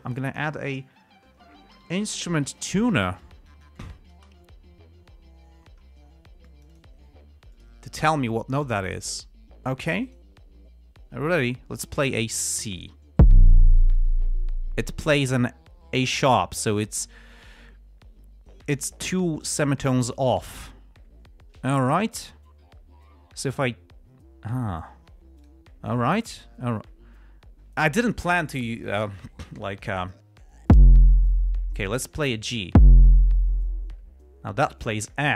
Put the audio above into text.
I'm gonna add a instrument tuner to tell me what note that is. Okay? Ready? Let's play a C. It plays an A sharp, so it's 2 semitones off. Alright. So if I... Alright. I didn't plan to, okay, let's play a G. Now that plays F.